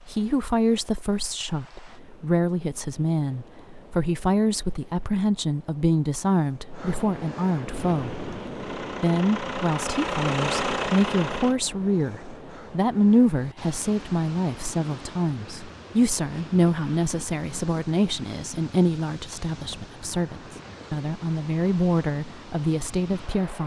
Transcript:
He who fires the first shot rarely hits his man, for he fires with the apprehension of being disarmed before an armed foe. Then, whilst he fires, make your horse rear. That maneuver has saved my life several times. You, sir, know how necessary subordination is in any large establishment of servants. On the very border of the estate of Pierrefonds,